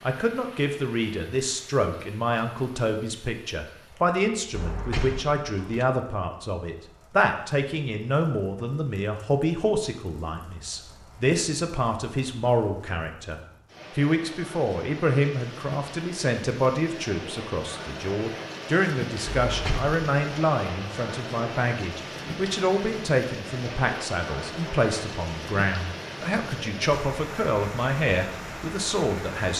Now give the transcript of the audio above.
I could not give the reader this stroke in my Uncle Toby's picture by the instrument with which I drew the other parts of it, that taking in no more than the mere hobby-horsical likeness. This is a part of his moral character. A few weeks before, Ibrahim had craftily sent a body of troops across the Jordan. During the discussion, I remained lying in front of my baggage, which had all been taken from the pack saddles and placed upon the ground. How could you chop off a curl of my hair with a sword that has